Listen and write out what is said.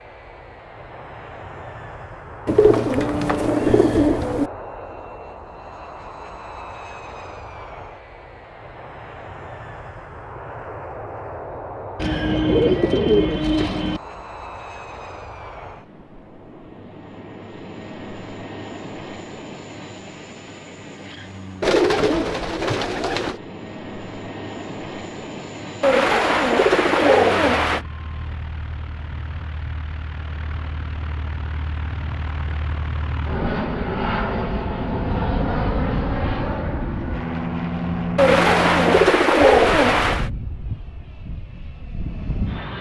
(no speech)